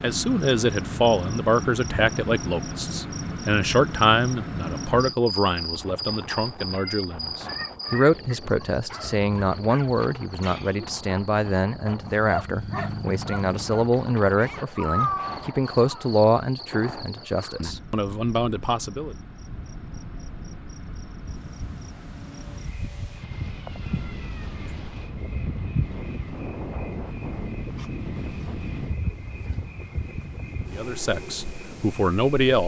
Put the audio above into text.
As soon as it had fallen, the barkers attacked it like locusts, and in a short time not a particle of rind was left on the trunk and larger limbs. He wrote his protest, saying not one word he was not ready to stand by then and thereafter, wasting not a syllable in rhetoric or feeling, keeping close to law and truth and justice. One of unbounded possibility. The other sex, who for nobody else